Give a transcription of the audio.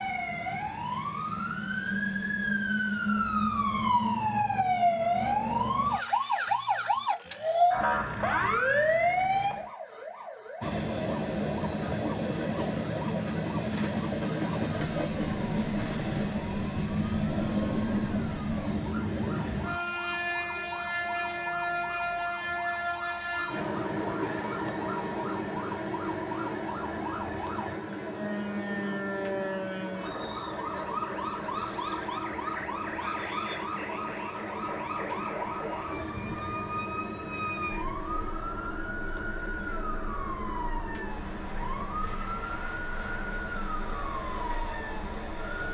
(no speech)